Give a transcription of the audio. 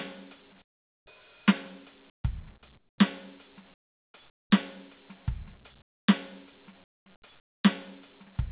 (no speech)